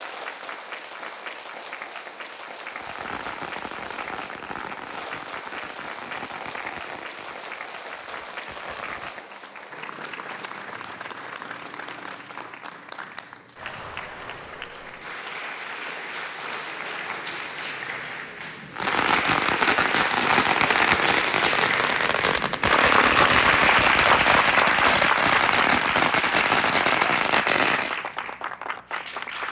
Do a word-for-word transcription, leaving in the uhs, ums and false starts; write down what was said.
(no speech)